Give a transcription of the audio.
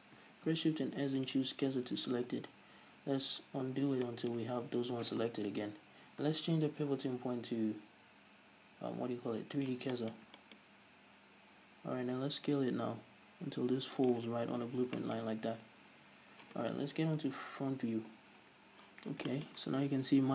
Press Shift and S and choose cursor to selected. Let's undo it until we have those ones selected again. Let's change the pivoting point to 3D cursor. Alright, now let's scale it now until this falls right on the blueprint line like that. Alright, let's get onto front view. Okay, so now you can see my